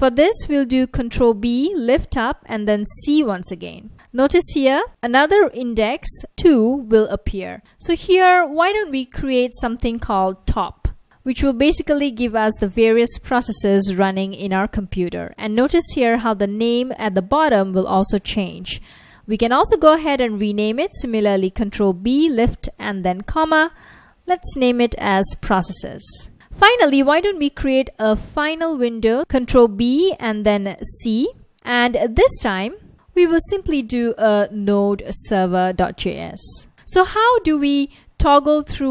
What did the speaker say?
For this, we'll do Control B, lift up, and then C once again. Notice here, another index 2 will appear. So here, why don't we create something called top, which will basically give us the various processes running in our computer. And notice here how the name at the bottom will also change. We can also go ahead and rename it. Similarly, Control B, lift, and then comma. Let's name it as processes. Finally, why don't we create a final window, Control B and then C. And this time, we will simply do a node server.js. So how do we toggle through